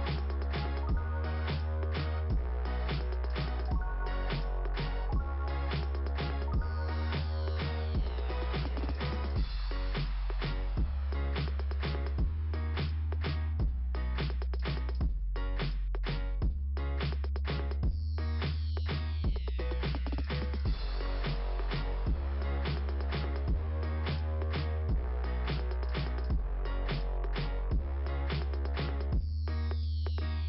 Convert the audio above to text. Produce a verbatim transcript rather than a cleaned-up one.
(no speech)